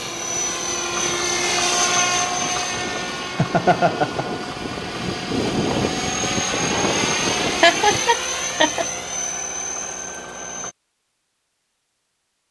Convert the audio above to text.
(no speech)